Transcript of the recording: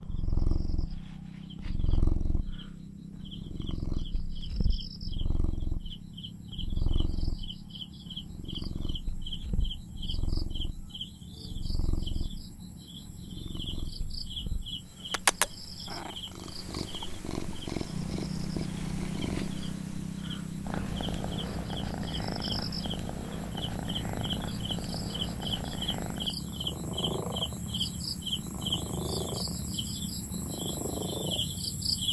(no speech)